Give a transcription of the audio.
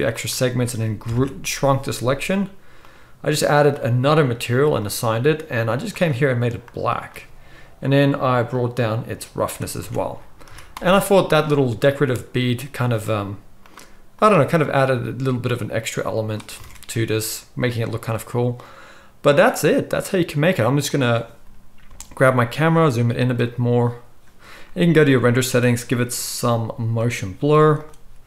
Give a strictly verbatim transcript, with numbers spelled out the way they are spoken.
extra segments and then group, shrunk the selection. I just added another material and assigned it, and I just came here and made it black. And then I brought down its roughness as well. And I thought that little decorative bead kind of, um, I don't know, kind of added a little bit of an extra element to this, making it look kind of cool. But that's it, that's how you can make it. I'm just gonna grab my camera, zoom it in a bit more. You can go to your render settings, give it some motion blur.